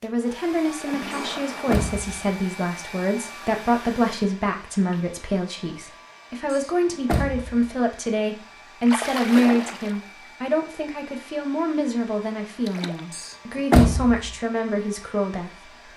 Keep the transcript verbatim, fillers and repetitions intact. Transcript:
There was a tenderness in the cashier's voice as he said these last words that brought the blushes back to Margaret's pale cheeks. If I was going to be parted from Philip today, instead of married to him, I don't think I could feel more miserable than I feel now. It grieved me so much to remember his cruel death.